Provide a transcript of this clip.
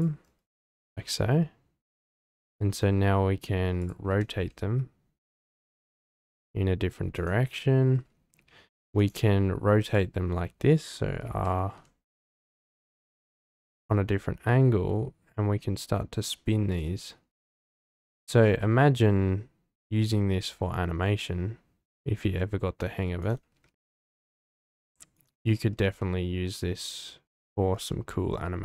like so. And so now we can rotate them in a different direction. We can rotate them like this, so on a different angle, and we can start to spin these. So imagine using this for animation. If you ever got the hang of it, you could definitely use this for some cool animation.